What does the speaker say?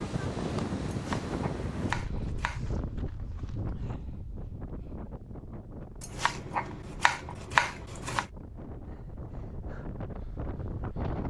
(no speech)